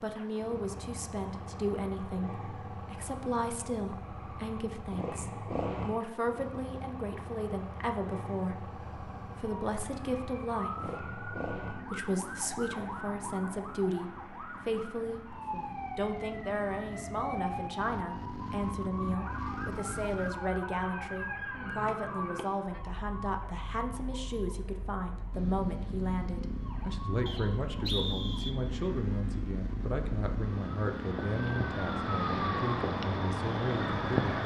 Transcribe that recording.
But Emil was too spent to do anything, except lie still and give thanks, more fervently and gratefully than ever before, for the blessed gift of life, which was the sweeter for a sense of duty, faithfully performed. "Don't think there are any small enough in China," answered Emil, with a sailor's ready gallantry, privately resolving to hunt up the handsomest shoes he could find the moment he landed. "I should like very much to go home and see my children once again, but I cannot bring my heart to abandon the task my long paper and I so rarely completed.